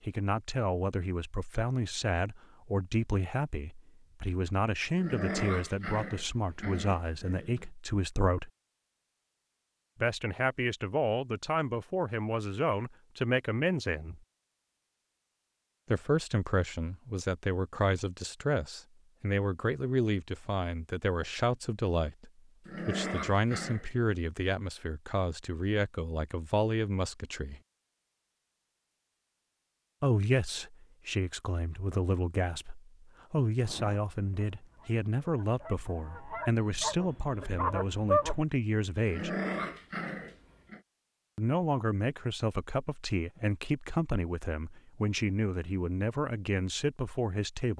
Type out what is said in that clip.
He could not tell whether he was profoundly sad or deeply happy, but he was not ashamed of the tears that brought the smart to his eyes and the ache to his throat. Best and happiest of all, the time before him was his own to make amends in. Their first impression was that they were cries of distress, and they were greatly relieved to find that there were shouts of delight, which the dryness and purity of the atmosphere caused to re-echo like a volley of musketry. "Oh, yes," she exclaimed with a little gasp. "Oh, yes, I often did." He had never loved before, and there was still a part of him that was only 20 years of age. No longer make herself a cup of tea and keep company with him when she knew that he would never again sit before his table